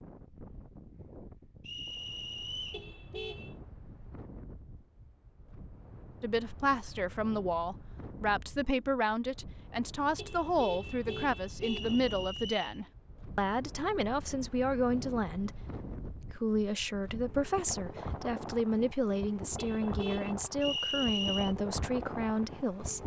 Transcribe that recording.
A bit of plaster from the wall, wrapped the paper round it, and tossed the whole through the crevice into the middle of the den. "Lad, time enough since we are going to land," coolly assured the professor, deftly manipulating the steering gear and still currying around those tree-crowned hills.